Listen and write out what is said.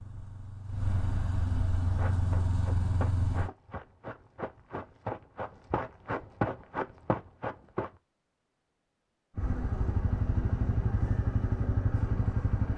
(no speech)